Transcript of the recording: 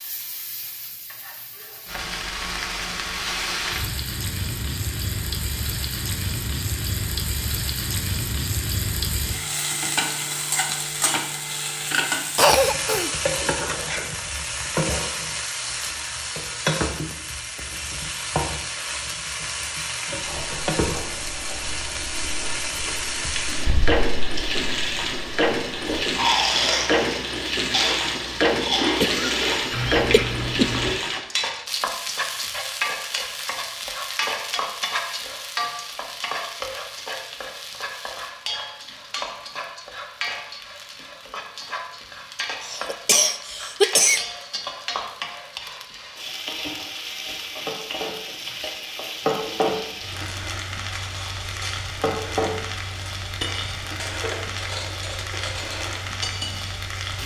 (no speech)